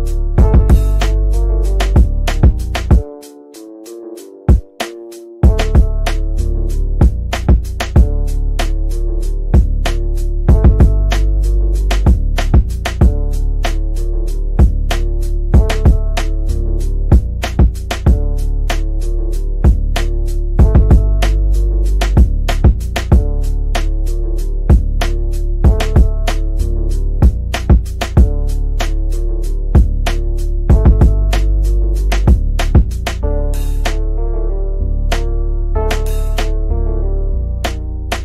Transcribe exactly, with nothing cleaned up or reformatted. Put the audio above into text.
(no speech)